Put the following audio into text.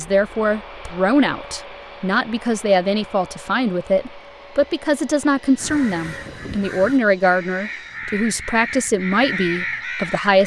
therefore thrown out, not because they have any fault to find with it, but because it does not concern them, and the ordinary gardener, to whose practice it might be of the highest